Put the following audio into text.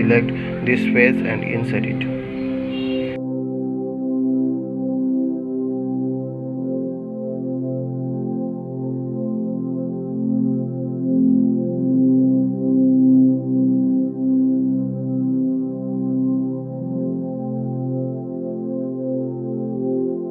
Select this phase and insert it.